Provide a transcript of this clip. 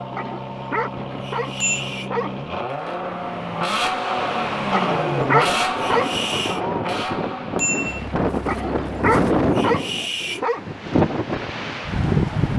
(no speech)